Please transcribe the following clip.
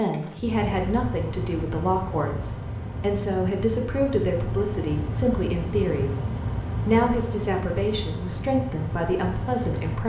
Then he had had nothing to do with the law courts, and so had disapproved of their publicity simply in theory. Now his disapprobation was strengthened by the unpleasant impression